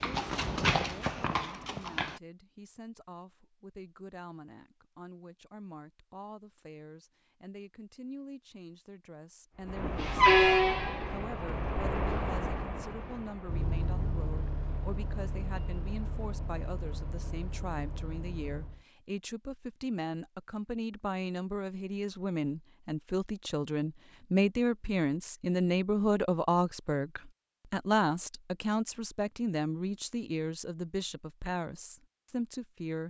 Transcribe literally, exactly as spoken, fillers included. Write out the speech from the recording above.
This affair having been mounted, he sent off with a good almanac, on which are marked all the fairs, and they continually changed their dress and their horses. However, whether because a considerable number remained on the road, or because they had been reinforced by others of the same tribe during the year, a troop of fifty men, accompanied by a number of hideous women and filthy children, made their appearance in the neighbourhood of Augsburg. At last accounts respecting them reached the ears of the Bishop of Paris, who caused them to fear